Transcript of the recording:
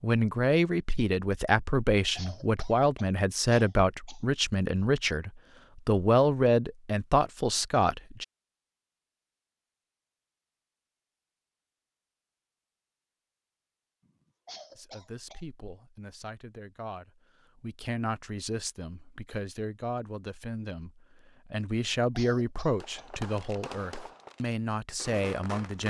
When Gray repeated with approbation what Wildman had said about Richmond and Richard, the well-read and thoughtful Scot of this people in the sight of their God, we cannot resist them, because their God will defend them, and we shall be a reproach to the whole earth. May not say among the